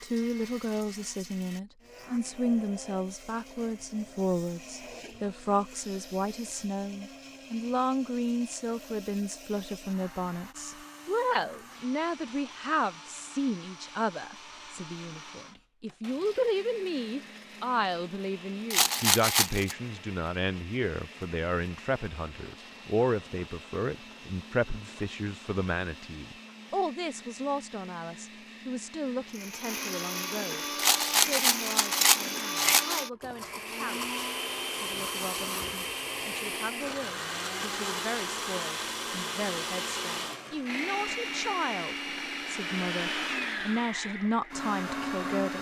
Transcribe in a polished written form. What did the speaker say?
2 little girls are sitting in it and swing themselves backwards and forwards. Their frocks are as white as snow, and long green silk ribbons flutter from their bonnets. "Well, now that we have seen each other," said the unicorn, "if you'll believe in me, I'll believe in you." These occupations do not end here, for they are intrepid hunters, or if they prefer it, intrepid fishers for the manatee. All this was lost on Alice, who was still looking intently along the road. Shading her eyes with her hand. "I will go into the carriage," said the little robin maiden, and she would have her will, because she was very spoiled and very headstrong. "You naughty child," said the mother, and now she had not time to kill Gerda.